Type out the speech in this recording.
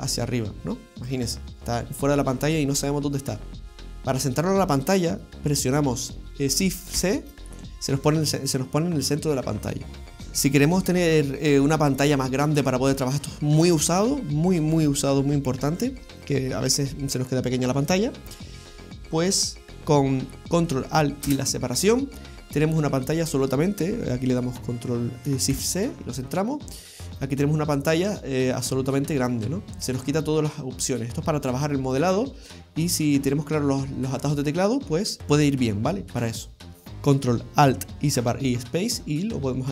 hacia arriba, ¿no? Imagínense, está fuera de la pantalla y no sabemos dónde está. Para centrarlo en la pantalla, presionamos Shift-C, se nos pone en el centro de la pantalla. Si queremos tener una pantalla más grande para poder trabajar, esto es muy usado, muy importante, que a veces se nos queda pequeña la pantalla, pues con Control Alt y la separación tenemos una pantalla absolutamente, aquí le damos Control Shift-C y lo centramos. Aquí tenemos una pantalla absolutamente grande, ¿no? Se nos quita todas las opciones. Esto es para trabajar el modelado y si tenemos claro los atajos de teclado, pues puede ir bien, ¿vale? Para eso. Control Alt y Space y lo podemos